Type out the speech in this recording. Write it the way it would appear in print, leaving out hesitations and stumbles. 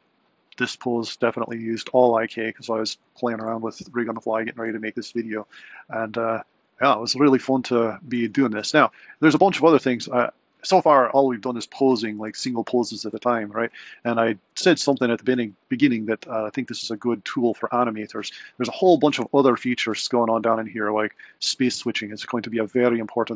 this pool is definitely used all IK because I was playing around with Rig on the fly, getting ready to make this video. And yeah, it was really fun to be doing this. Now, there's a bunch of other things. So far, all we've done is posing, like single poses at a time, right? And I said something at the beginning that I think this is a good tool for animators. There's a whole bunch of other features going on down in here, like space switching is going to be a very important